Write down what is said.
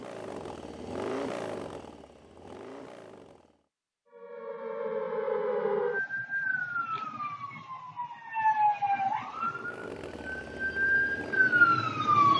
(no speech)